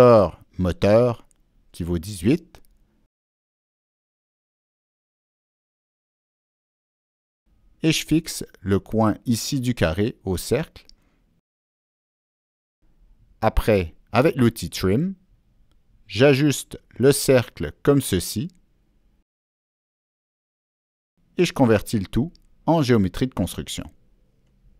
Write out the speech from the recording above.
moteur qui vaut 18. Et je fixe le coin ici du carré au cercle. Après, avec l'outil Trim, j'ajuste le cercle comme ceci et je convertis le tout en géométrie de construction.